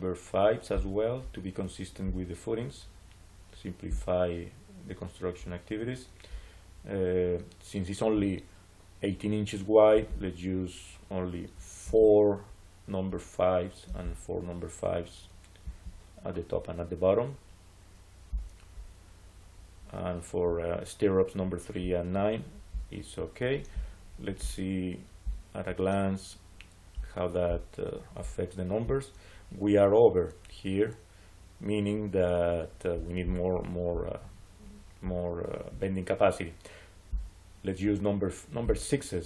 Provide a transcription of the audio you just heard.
verb 5s as well to be consistent with the footings, simplify the construction activities. Since it's only 18 inches wide, let's use only 4 number 5s and 4 number 5s at the top and at the bottom. And for stirrups number 3 and 9, it's okay. Let's see at a glance how that affects the numbers. We are over here, meaning that we need more bending capacity. Let's use number 6s